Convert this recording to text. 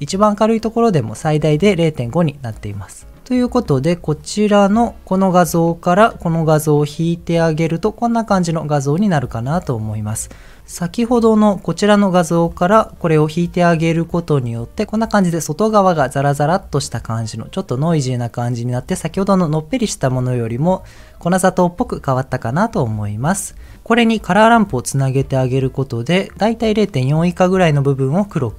一番明るいところでも最大で 0.5 になっています。ということで、こちらのこの画像からこの画像を引いてあげると、こんな感じの画像になるかなと思います。先ほどのこちらの画像からこれを引いてあげることによって、こんな感じで外側がザラザラっとした感じの、ちょっとノイジーな感じになって、先ほどののっぺりしたものよりも粉砂糖っぽく変わったかなと思います。これにカラーランプをつなげてあげることで、だいたい 0.4 以下ぐらいの部分を黒